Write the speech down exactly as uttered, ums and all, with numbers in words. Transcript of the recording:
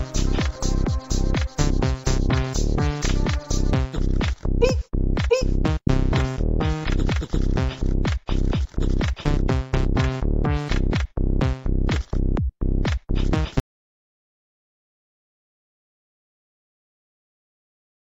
(no speech)